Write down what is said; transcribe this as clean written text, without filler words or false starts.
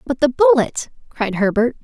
"But the bullet!" cried Herbert.